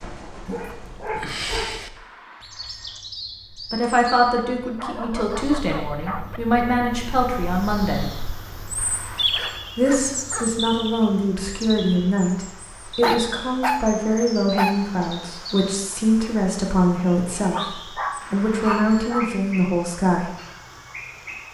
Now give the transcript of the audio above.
But if I thought the Duke would keep me till Tuesday morning, we might manage Peltry on Monday. This was not alone the obscurity of night. It was caused by very low-hanging clouds, which seemed to rest upon the hill itself, and which were mounting and filling the whole sky.